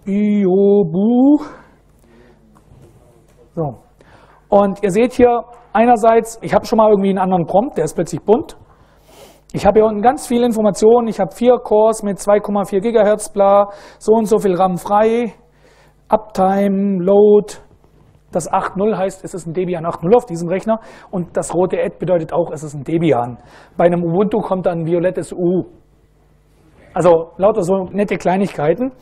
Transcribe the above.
Iobu. So. Und ihr seht hier einerseits, ich habe schon mal irgendwie einen anderen Prompt, der ist plötzlich bunt. Ich habe hier unten ganz viele Informationen. Ich habe 4 Cores mit 2,4 GHz, bla, so und so viel RAM frei, Uptime, Load. Das 8.0 heißt, es ist ein Debian 8.0 auf diesem Rechner. Und das rote Add bedeutet auch, es ist ein Debian. Bei einem Ubuntu kommt dann ein violettes U. Also lauter so nette Kleinigkeiten.